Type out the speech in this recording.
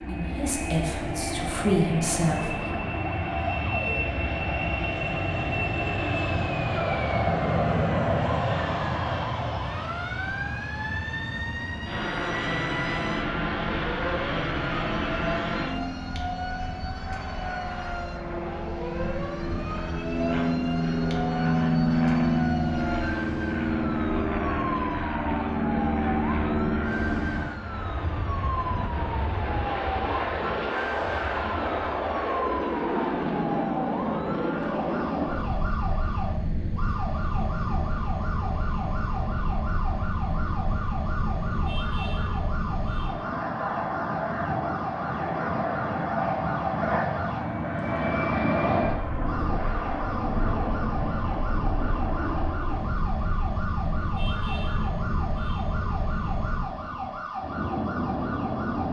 In his efforts to free himself,